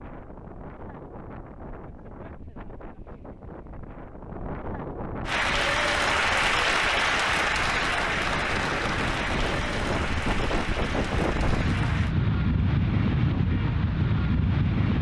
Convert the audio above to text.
(no speech)